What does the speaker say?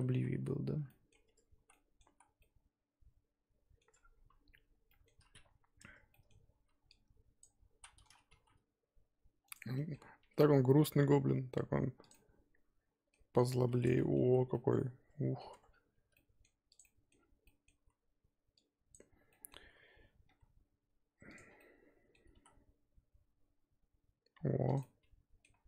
Обливий был, да? Так он грустный гоблин, так он позлоблей. О, какой. Ух. О.